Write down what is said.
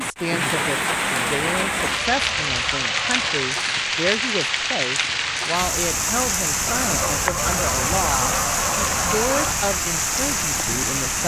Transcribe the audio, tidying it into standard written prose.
stance of its prevailing successfulness in the country where he was placed, while it held him silent as if under a law, the spirit of insurgency in the